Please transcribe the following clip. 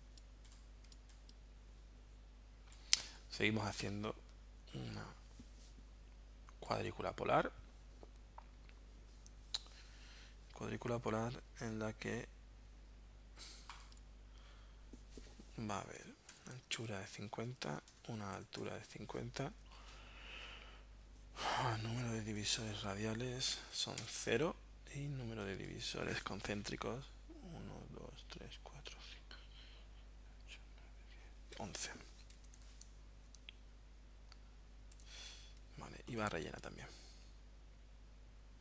Seguimos haciendo una cuadrícula polar. Cuadrícula polar en la que va a haber una anchura de 50, una altura de 50. El número de divisores radiales son 0 y el número de divisores concéntricos 1, 2, 3, 4, 5, 8, 9, 10, 11. Vale, y va rellena también.